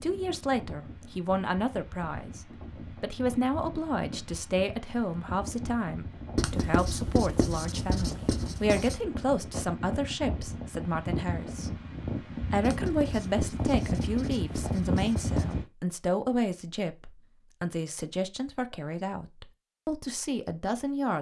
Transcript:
2 years later, he won another prize, but he was now obliged to stay at home half the time to help support the large family. "We are getting close to some other ships," said Martin Harris. "I reckon we had best take a few reefs in the mainsail and stow away the jib," and these suggestions were carried out. Able to see a dozen yards